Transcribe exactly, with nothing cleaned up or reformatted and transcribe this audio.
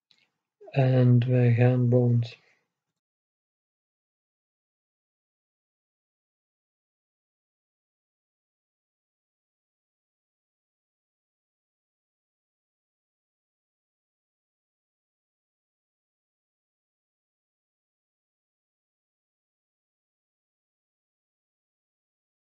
and the hand bones.